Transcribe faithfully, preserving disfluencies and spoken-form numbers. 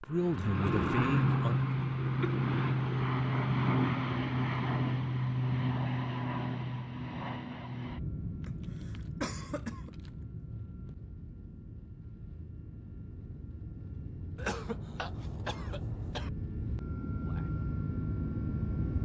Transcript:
thrilled him with a vague, un-